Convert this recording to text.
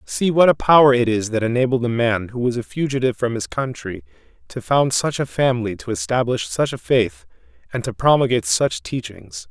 See what a power it is that enabled a man who was a fugitive from his country to found such a family, to establish such a faith, and to promulgate such teachings.